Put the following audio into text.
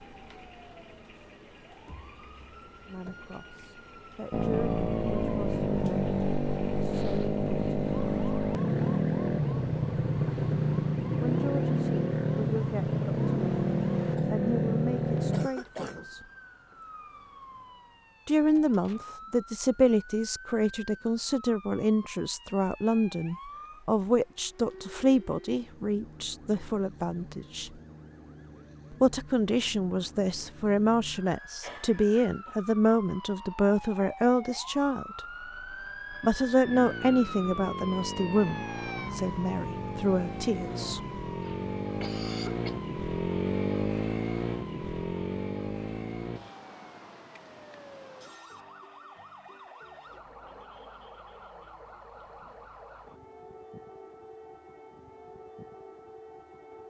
Man across. But during when George is here, we will get the doctor and he will make it straight for us. During the month, the disabilities created a considerable interest throughout London, of which Dr. Fleabody reaped the full advantage. What a condition was this for a Marchioness to be in at the moment of the birth of her eldest child. "But I don't know anything about the nasty woman," said Mary through her tears.